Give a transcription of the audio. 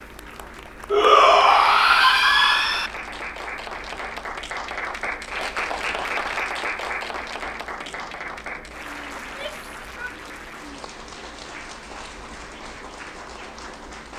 (no speech)